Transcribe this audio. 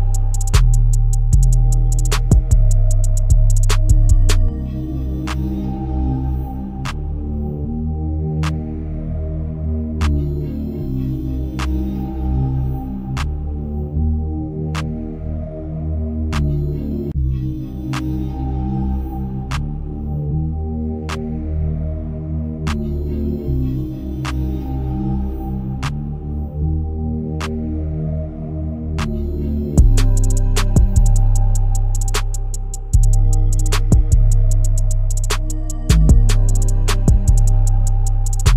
(no speech)